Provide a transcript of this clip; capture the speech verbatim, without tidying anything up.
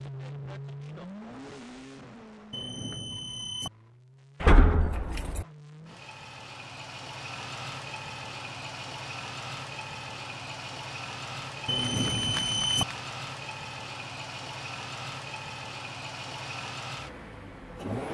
(no speech)